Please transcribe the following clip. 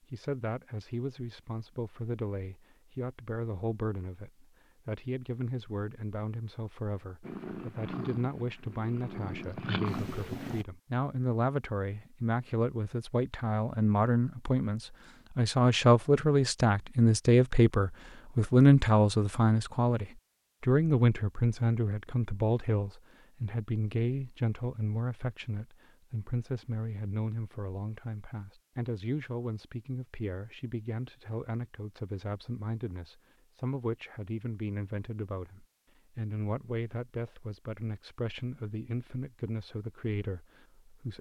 He said that, as he was responsible for the delay, he ought to bear the whole burden of it, that he had given his word and bound himself forever, but that he did not wish to bind Natasha and gave her perfect freedom. Now in the lavatory, immaculate with its white tile and modern appointments, I saw a shelf literally stacked in this day of paper with linen towels of the finest quality. During the winter, Prince Andrew had come to Bald Hills and had been gay, gentle, and more affectionate than Princess Mary had known him for a long time past. And as usual, when speaking of Pierre, she began to tell anecdotes of his absent-mindedness, some of which had even been invented about him, and in what way that death was but an expression of the infinite goodness of the Creator, whose